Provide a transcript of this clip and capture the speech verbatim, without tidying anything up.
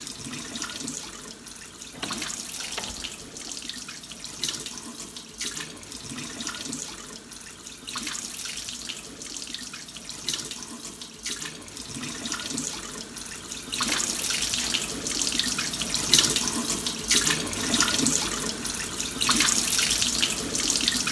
(no speech)